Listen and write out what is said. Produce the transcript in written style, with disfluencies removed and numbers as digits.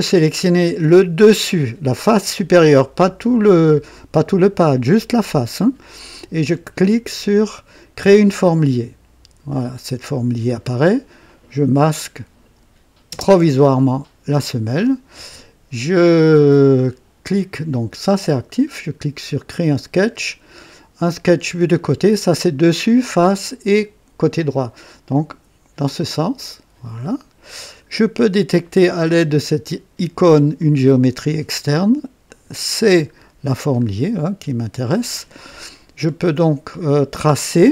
Sélectionnez le dessus, la face supérieure, pas tout le pad, juste la face, hein. Et je clique sur créer une forme liée. Voilà, cette forme liée apparaît. Je masque provisoirement la semelle. Je clique, donc ça c'est actif, je clique sur créer un sketch vu de côté, ça c'est dessus, face et côté droit. Donc dans ce sens, voilà. Je peux détecter à l'aide de cette icône une géométrie externe, c'est la forme liée hein, qui m'intéresse. Je peux donc tracer